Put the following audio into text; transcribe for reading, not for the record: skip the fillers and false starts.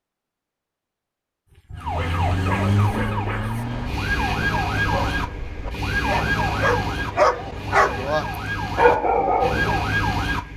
(no speech)